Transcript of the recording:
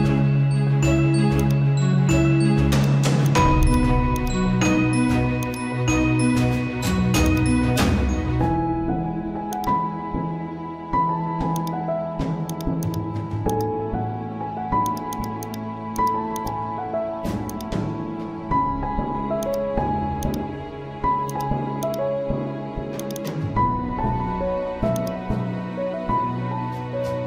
(no speech)